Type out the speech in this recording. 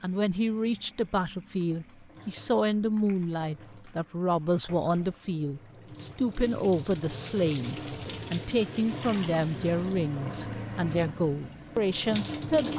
and when he reached the battlefield, he saw in the moonlight that robbers were on the field, stooping over the slain, and taking from them their rings and their gold. Preparations stood